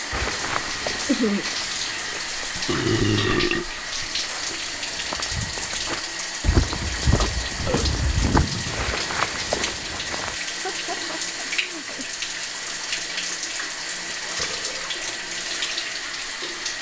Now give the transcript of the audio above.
(no speech)